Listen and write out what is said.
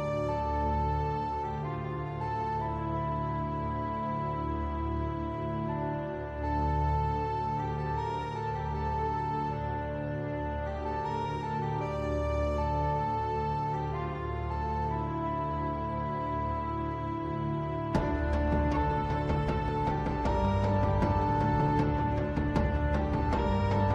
(no speech)